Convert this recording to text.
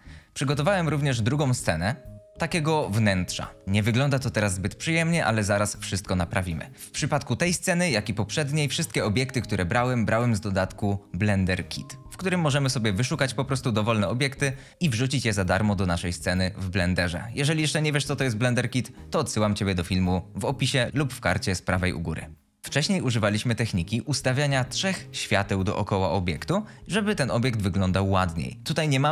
Przygotowałem również drugą scenę, takiego wnętrza. Nie wygląda to teraz zbyt przyjemnie, ale zaraz wszystko naprawimy. W przypadku tej sceny, jak i poprzedniej, wszystkie obiekty, które brałem z dodatku Blender Kit, w którym możemy sobie wyszukać po prostu dowolne obiekty i wrzucić je za darmo do naszej sceny w Blenderze. Jeżeli jeszcze nie wiesz, co to jest Blender Kit, to odsyłam Ciebie do filmu w opisie lub w karcie z prawej u góry. Wcześniej używaliśmy techniki ustawiania 3 świateł dookoła obiektu, żeby ten obiekt wyglądał ładniej. Tutaj nie mamy